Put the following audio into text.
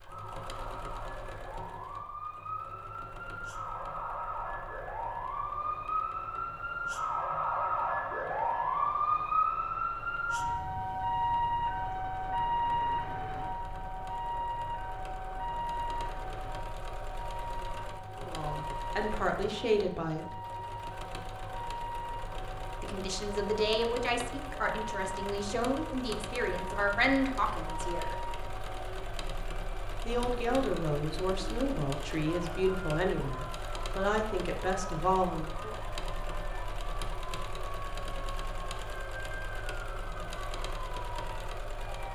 And partly shaded by it. The conditions of the day of which I speak are interestingly shown from the experience of our friend Hawkins here. The old elder rose or snowball tree is beautiful anywhere, but I think it best of all in